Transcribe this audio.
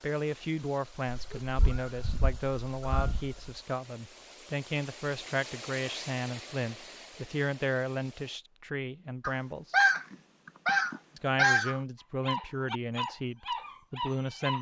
Barely a few dwarf plants could now be noticed, like those on the wild heaths of Scotland. Then came the first tract of greyish sand and flint, with here and there a lentish tree and brambles. The sky resumed its brilliant purity and its heat. The balloon ascended